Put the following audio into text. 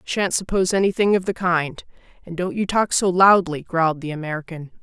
"Shan't suppose anything of the kind. And don't you talk so loudly," growled the American.